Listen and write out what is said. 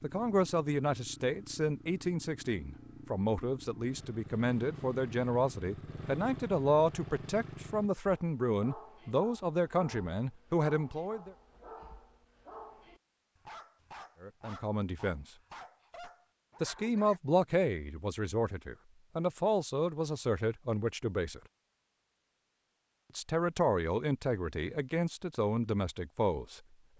The Congress of the United States in 1816, from motives at least to be commended for their generosity, enacted a law to protect from the threatened ruin those of their countrymen who had employed their and common defense. The scheme of blockade was resorted to, and a falsehood was asserted on which to base it. Its territorial integrity against its own domestic foes.